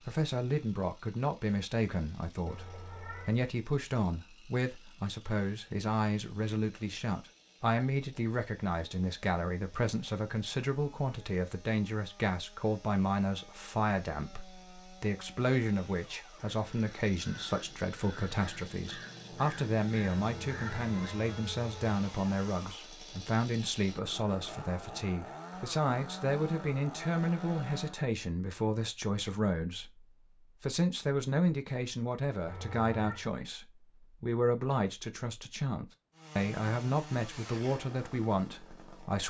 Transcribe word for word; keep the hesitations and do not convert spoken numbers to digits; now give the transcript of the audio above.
Professor Liedenbrock could not be mistaken, I thought, and yet he pushed on, with, I suppose, his eyes resolutely shut. I immediately recognised in this gallery the presence of a considerable quantity of the dangerous gas called by miners fire damp, the explosion of which has often occasioned such dreadful catastrophes. After their meal my two companions laid themselves down upon their rugs, and found in sleep a solace for their fatigue. Besides, there would have been interminable hesitation before this choice of roads, for since there was no indication whatever to guide our choice, we were obliged to trust to chance. I have not met with the water that we want. I